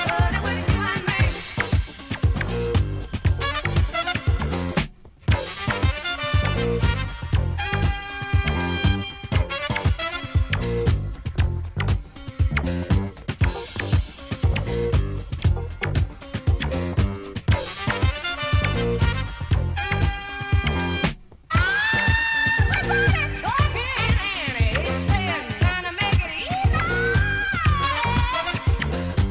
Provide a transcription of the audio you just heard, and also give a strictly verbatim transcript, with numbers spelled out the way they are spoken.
(no speech)